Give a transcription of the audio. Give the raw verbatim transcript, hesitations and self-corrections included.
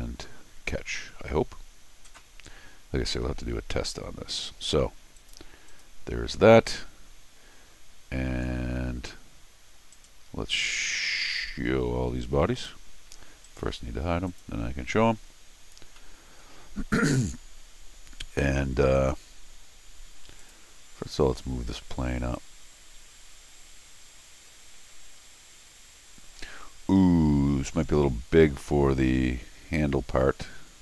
and catch, I hope. Like I said, we'll have to do a test on this. So there's that. And let's show all these bodies. First need to hide them, then I can show them. And uh, first of all, let's move this plane up. Ooh, this might be a little big for the handle part.